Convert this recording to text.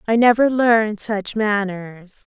I never learned such manners.